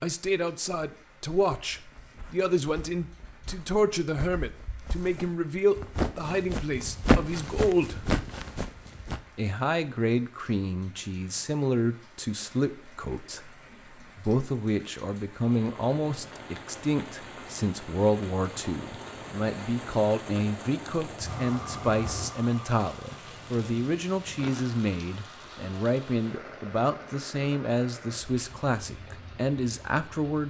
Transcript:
I stayed outside to watch. The others went in to torture the hermit, to make him reveal the hiding place of his gold. A high-grade cream cheese similar to Slipcote, both of which are becoming almost extinct since World War II. Might be called a pre-cooked and spiced Emmentaler, for the original cheese is made and ripened about the same as the Swiss classic, and is afterward